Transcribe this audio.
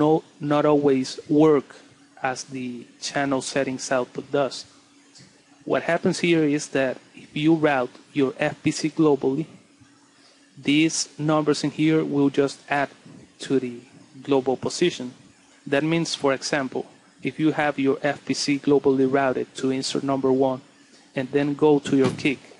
not always work as the channel settings output does. What happens here is that if you route your FPC globally, these numbers in here will just add to the global position. That means, for example, if you have your FPC globally routed to insert number 1 and then go to your kick